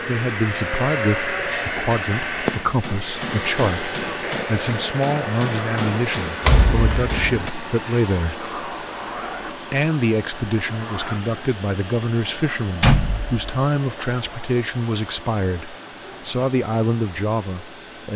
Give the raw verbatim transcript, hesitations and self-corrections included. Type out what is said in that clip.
They had been supplied with a quadrant, a compass, a chart, and some small arms and ammunition from a Dutch ship that lay there. And the expedition was conducted by the governor's fishermen, whose time of transportation was expired, saw the island of Java,